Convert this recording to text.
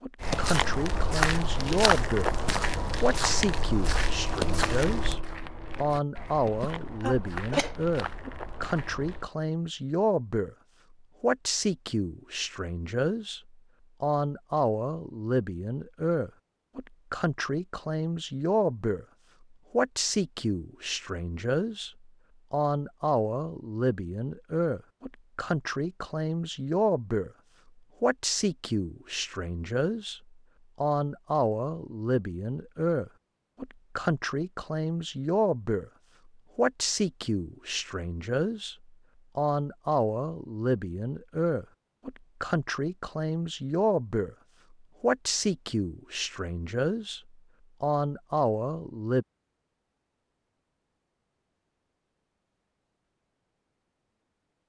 What country claims your birth? What seek you, strangers, on our Libyan earth? What country claims your birth? What seek you, strangers, on our Libyan earth? What country claims your birth? What seek you, strangers, on our Libyan earth? What country claims your birth? What seek you, strangers, on our Libyan earth? What country claims your birth? What seek you, strangers, on our Libyan earth? What country claims your birth? What seek you, strangers, on our Libyan earth?